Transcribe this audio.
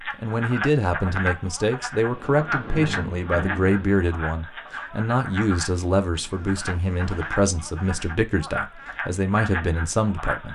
and when he did happen to make mistakes, they were corrected patiently by the gray-bearded one, and not used as levers for boosting him into the presence of Mr. Bickersdyke, as they might have been in some departments.